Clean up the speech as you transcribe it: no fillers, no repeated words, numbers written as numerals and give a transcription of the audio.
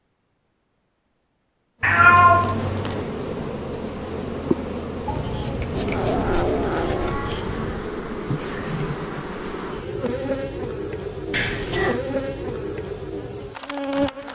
(no speech)